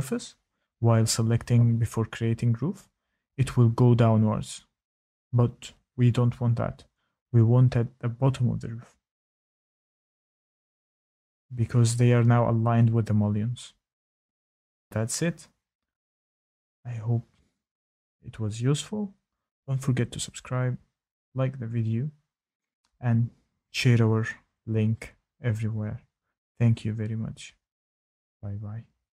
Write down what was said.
surface while selecting before creating roof, it will go downwards. But we don't want that. We want at the bottom of the roof, because they are now aligned with the mullions. That's it. I hope it was useful. Don't forget to subscribe, like the video, and share our link everywhere. Thank you very much. Bye bye.